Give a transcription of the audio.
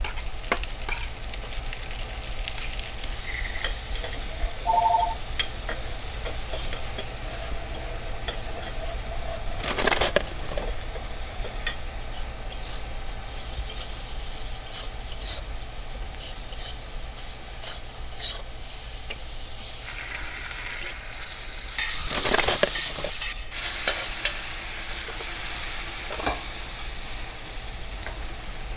(no speech)